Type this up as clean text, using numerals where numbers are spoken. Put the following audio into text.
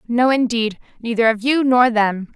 No, indeed, neither of you nor them.